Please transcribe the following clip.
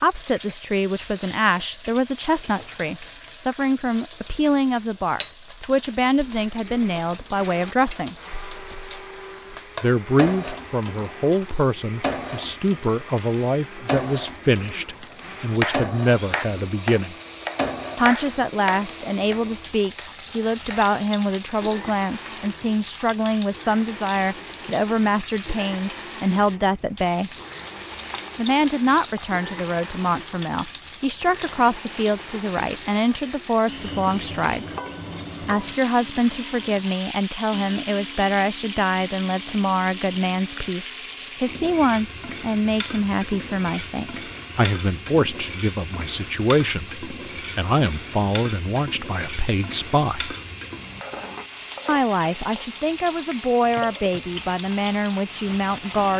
Opposite this tree, which was an ash, there was a chestnut tree, suffering from a peeling of the bark, to which a band of zinc had been nailed by way of dressing. There breathed from her whole person the stupor of a life that was finished, and which had never had a beginning. Conscious at last, and able to speak, he looked about him with a troubled glance, and seemed struggling with some desire that overmastered pain and held death at bay. The man did not return to the road to Montfermeil. He struck across the fields to the right, and entered the forest with long strides. "Ask your husband to forgive me, and tell him it was better I should die than live to mar a good man's peace. Kiss me once, and make him happy for my sake." "I have been forced to give up my situation, and I am followed and watched by a paid spy." "My life, I should think I was a boy or a baby by the manner in which you mount guard